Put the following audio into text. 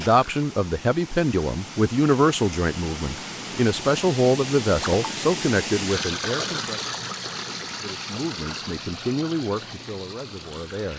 adoption of the heavy pendulum with universal joint movement in a special hold of the vessel so connected with an air compressor that its movements may continually work to fill a reservoir of air.